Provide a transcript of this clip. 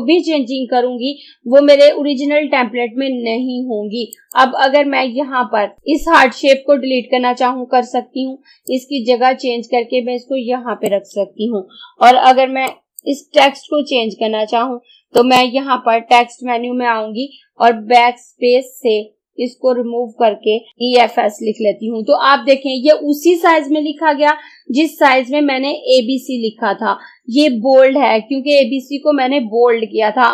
भी चेंजिंग करूंगी वो मेरे ओरिजिनल टेम्पलेट में नहीं होंगी। अब अगर मैं यहाँ पर इस हार्ट शेप को डिलीट करना चाहूँ कर सकती हूँ, इसकी जगह चेंज करके मैं इसको यहाँ पे रख सकती हूँ। और अगर मैं इस टेक्स्ट को चेंज करना चाहूँ तो मैं यहाँ पर टेक्स्ट मेन्यू में आऊंगी और बैक स्पेस से इसको रिमूव करके EFS लिख लेती हूँ। तो आप देखें ये उसी साइज में लिखा गया जिस साइज में मैंने ABC लिखा था। ये बोल्ड है क्योंकि ABC को मैंने बोल्ड किया था।